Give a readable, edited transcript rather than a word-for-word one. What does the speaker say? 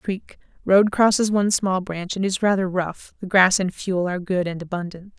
Creek road crosses one small branch and is rather rough. The grass and fuel are good and abundant.